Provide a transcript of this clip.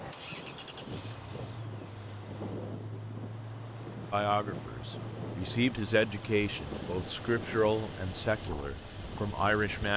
Biographers received his education, both scriptural and secular, from Irish